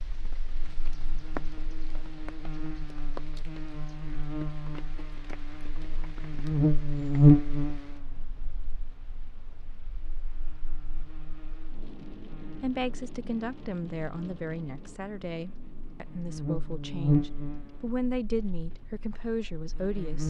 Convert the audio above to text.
And Beggs is to conduct him there on the very next Saturday. In this woeful change, but when they did meet, her composure was odious.